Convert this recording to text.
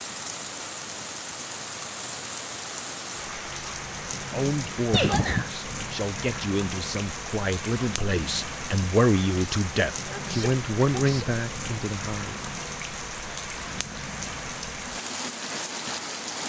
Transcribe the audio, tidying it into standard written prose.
Old forefathers shall get you into some quiet little place and worry you to death. He went wandering back into the hive.